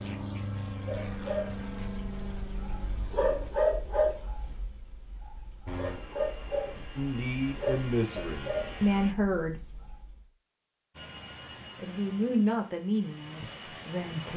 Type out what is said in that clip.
Need and misery. Man heard, but he knew not the meaning of. Then